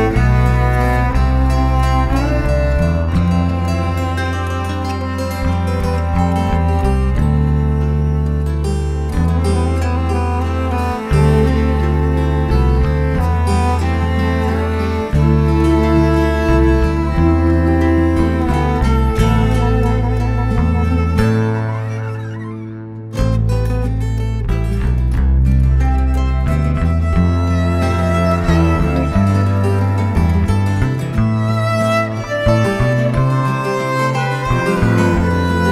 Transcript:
(no speech)